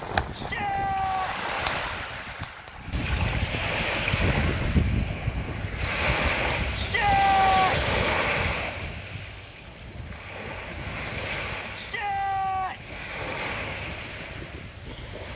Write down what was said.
(no speech)